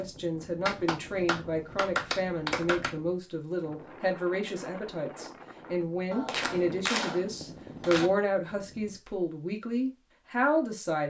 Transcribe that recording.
Questions had not been trained by chronic famine to make the most of little, had voracious appetites, and when, in addition to this, the worn out huskies pulled weakly, Hal decided